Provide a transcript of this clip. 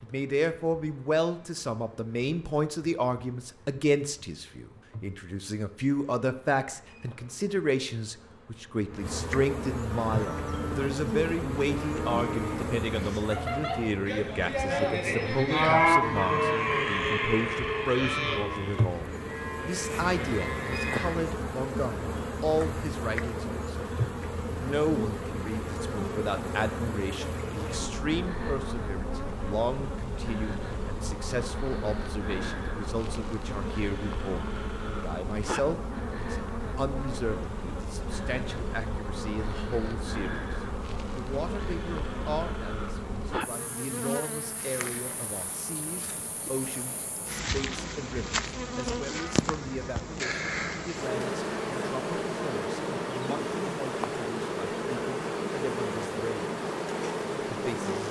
It may therefore be well to sum up the main points of the arguments against his view, introducing a few other facts and considerations which greatly strengthen my argument. There is a very weighty argument depending on the molecular theory of gases against the polar caps of Mars being composed of frozen water at all. This idea has colored Montgomery all his writings also. No one can read this book without admiration for the extreme perseverance of long, continued, and successful observation, the results of which are here recorded. I myself unreservedly substantial accuracy in the whole series. The water vapor of our atmosphere surrounds the enormous area of our seas, oceans, lakes, and rivers, as well as from the evaporation of heated lands and tropical forests, much of the moisture produced by frequent and abundant rain. The basis